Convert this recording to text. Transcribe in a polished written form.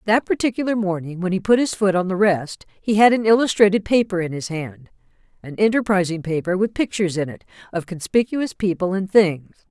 That particular morning, when he put his foot on the rest, he had an illustrated paper in his hand, an enterprising paper with pictures in it of conspicuous people and things.